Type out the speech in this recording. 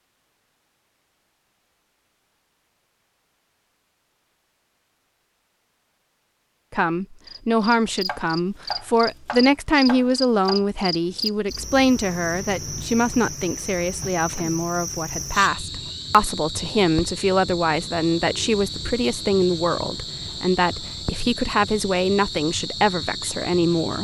come. No harm should come, for the next time he was alone with Hetty, he would explain to her that she must not think seriously of him or of what had passed. Possible to him to feel otherwise than that she was the prettiest thing in the world, and that if he could have his way, nothing should ever vex her any more.